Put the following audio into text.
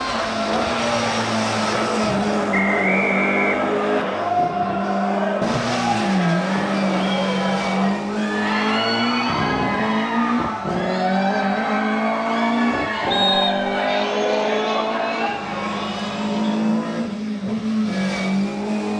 (no speech)